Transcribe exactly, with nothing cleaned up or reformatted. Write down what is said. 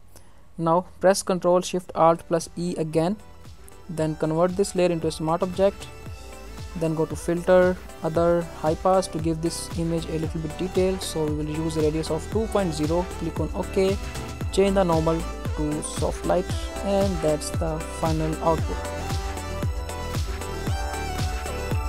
Now press Ctrl Shift Alt plus E again, then convert this layer into a smart object, then go to filter, other, high pass to give this image a little bit detail. So we will use a radius of two point zero, click on OK, change the normal to soft light, and that's the final output.